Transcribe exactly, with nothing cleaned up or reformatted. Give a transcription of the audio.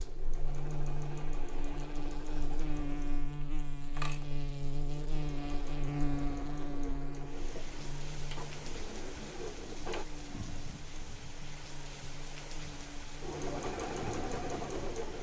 (no speech)